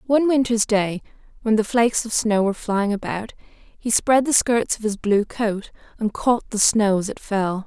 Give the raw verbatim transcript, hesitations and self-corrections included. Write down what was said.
One winter's day, when the flakes of snow were flying about, he spread the skirts of his blue coat and caught the snow as it fell.